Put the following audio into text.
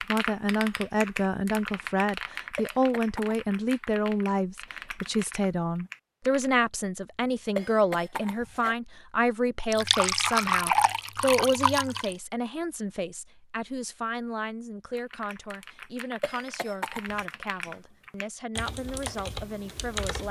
Mother and Uncle Edgar and Uncle Fred, they all went away and lived their own lives, but she stayed on. There was an absence of anything girl-like in her fine, ivory-pale face somehow, though it was a young face and a handsome face, at whose fine lines and clear contour even a connoisseur could not have cavilled. This had not been the result of any frivolous